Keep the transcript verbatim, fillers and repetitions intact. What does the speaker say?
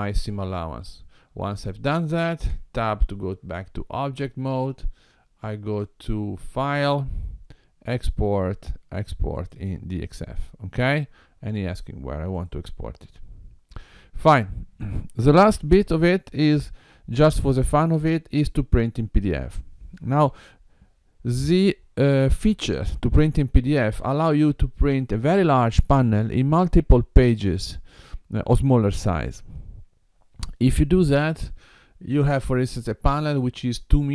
my sim allowance. Once I've done that, tab to go back to object mode. I go to File, Export, Export in D X F. Okay, and he's asking where I want to export it. Fine. The last bit of it is, just for the fun of it, is to print in P D F. Now, the uh, feature to print in P D F allow you to print a very large panel in multiple pages uh, or smaller size. If you do that, you have, for instance, a panel which is two meters